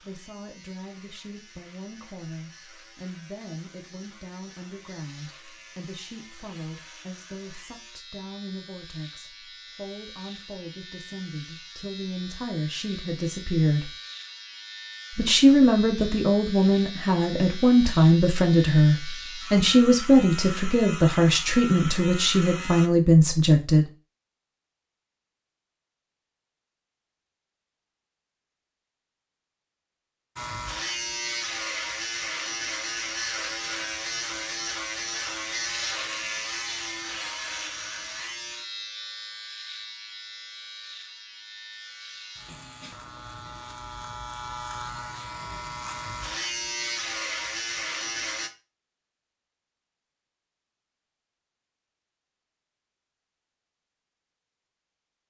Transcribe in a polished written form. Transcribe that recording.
They saw it drag the sheep by one corner, and then it went down underground, and the sheep followed as though sucked down in a vortex. Fold on fold it descended, till the entire sheet had disappeared. But she remembered that the old woman had at one time befriended her, and she was ready to forgive the harsh treatment to which she had finally been subjected.